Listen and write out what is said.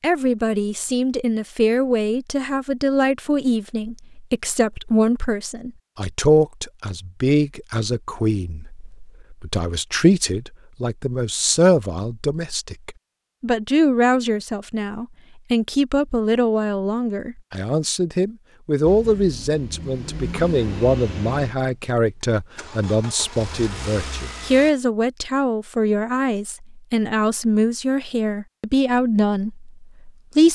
Everybody seemed in a fair way to have a delightful evening, except one person. I talked as big as a queen, but I was treated like the most servile domestic. But do rouse yourself now, and keep up a little while longer. I answered him with all the resentment becoming one of my high character and unspotted virtue. Here is a wet towel for your eyes, and I'll smooth your hair. Be outdone.